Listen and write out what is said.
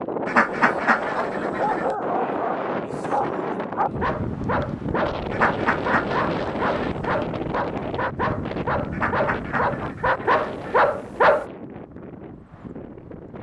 (no speech)